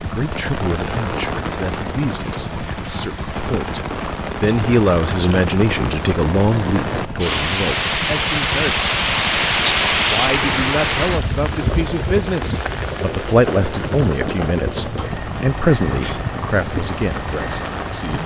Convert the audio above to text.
great trouble of adventure is that the weasels have a certain cult. Then he allows his imagination to take a long leap toward a result. Eston Church, why did you not tell us about this piece of business? But the flight lasted only a few minutes, and presently the craft was again abreast of the sea.